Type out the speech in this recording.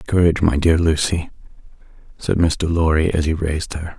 "Courage, my dear Lucy," said Mr. Lorry as he raised her.